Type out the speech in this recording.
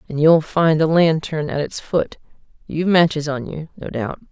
and you'll find a lantern at its foot. You've matches on you, no doubt.